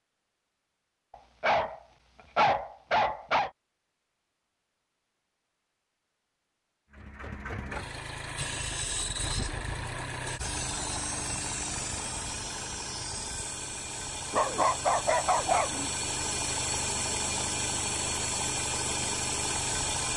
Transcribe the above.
(no speech)